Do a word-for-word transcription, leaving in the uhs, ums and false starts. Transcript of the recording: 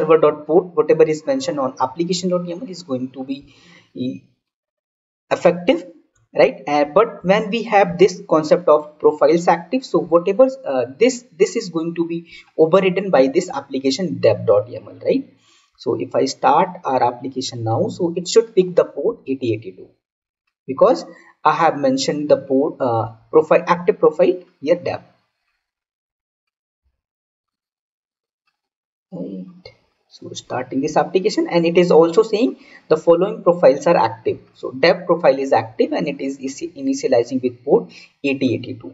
server.port, whatever is mentioned on application.yaml is going to be effective, right? Uh, but when we have this concept of profiles active, so whatever uh, this this is going to be overridden by this application dev.yaml, right? So if I start our application now, so it should pick the port eighty eighty-two because I have mentioned the port uh, profile active profile here dev. Right. So starting this application, and it is also saying the following profiles are active. So dev profile is active and it is initializing with port eighty eighty-two.